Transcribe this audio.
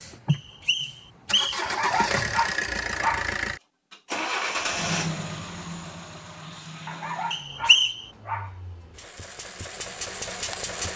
(no speech)